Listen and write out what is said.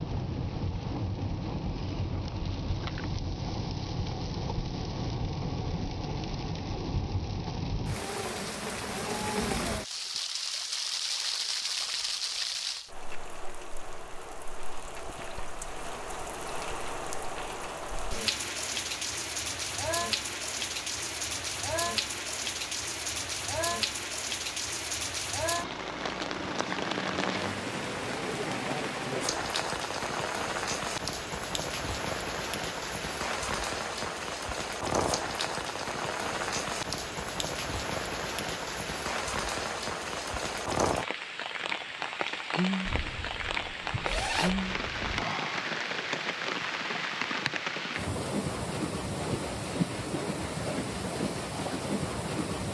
(no speech)